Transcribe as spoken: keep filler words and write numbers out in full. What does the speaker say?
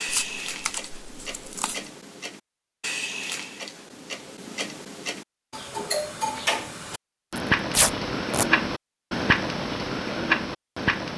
(no speech)